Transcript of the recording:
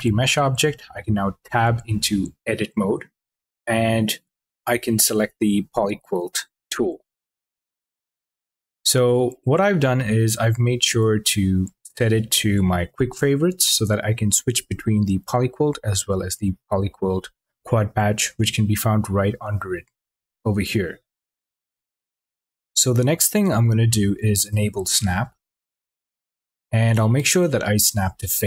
pre-mesh object. I can now tab into edit mode, and I can select the polyquilt tool. So what I've done is I've made sure to set it to my quick favorites so that I can switch between the polyquilt as well as the polyquilt quad patch, which can be found right under it over here. So the next thing I'm going to do is enable snap, and I'll make sure that I snap to face.